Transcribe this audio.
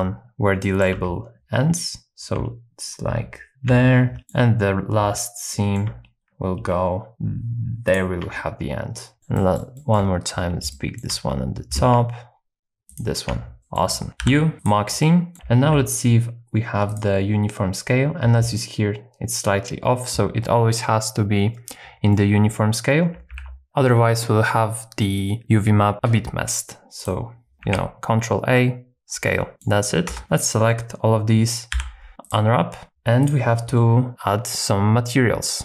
where the label ends. So it's like there, and the last seam will go there. We will have the end. And one more time, let's pick this one at the top, this one. Awesome. Mark seam. And now let's see if we have the uniform scale. And as you see here, it's slightly off. So it always has to be in the uniform scale. Otherwise we'll have the UV map a bit messed. So, Control A, scale. That's it. Let's select all of these, unwrap, and we have to add some materials.